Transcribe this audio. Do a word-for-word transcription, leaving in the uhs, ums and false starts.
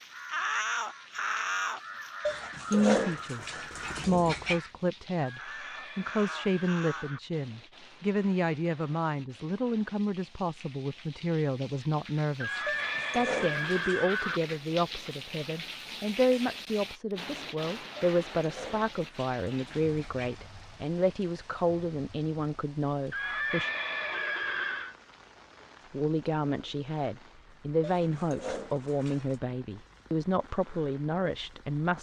New features: small, close-clipped head and close-shaven lip and chin, given the idea of a mind as little encumbered as possible with material that was not nervous. That then would be altogether the opposite of heaven, and very much the opposite of this world. There was but a spark of fire in the dreary grate, and Letty was colder than anyone could know, for she woolly garment she had, in the vain hope of warming her baby. She was not properly nourished, and must